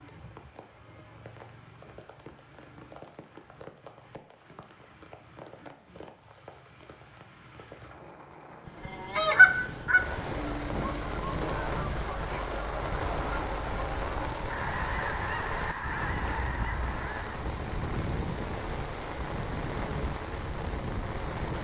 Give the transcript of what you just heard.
(no speech)